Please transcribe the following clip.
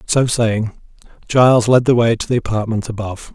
So saying, Giles led the way to the apartment above.